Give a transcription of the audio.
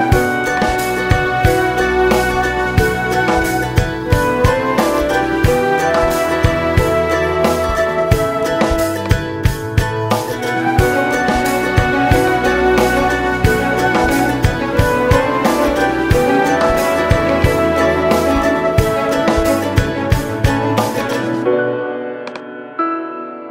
(no speech)